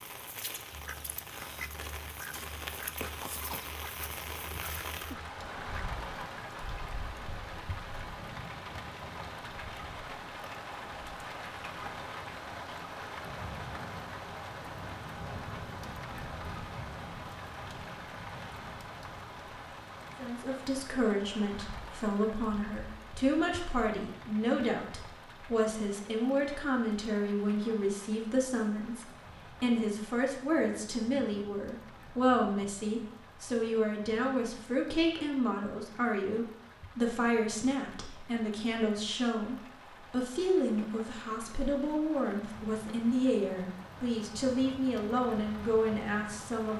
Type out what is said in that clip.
Of discouragement fell upon her. Too much party, no doubt, was his inward commentary when he received the summons, and his first words to Milly were, "Well, missy, so you are down with fruitcake and models, are you?" The fire snapped, and the candles shone. A feeling of hospitable warmth was in the air. "Please to leave me alone and go and ask some of